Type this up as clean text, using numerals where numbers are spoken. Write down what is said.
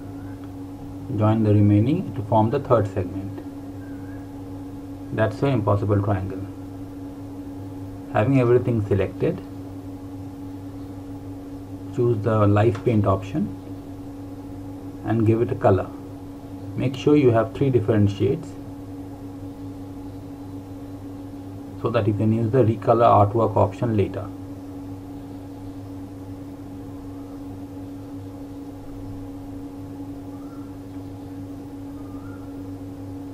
Join the remaining to form the third segment. That's an impossible triangle. Having everything selected, choose the live paint option and give it a color. Make sure you have 3 different shades so that you can use the recolor artwork option later.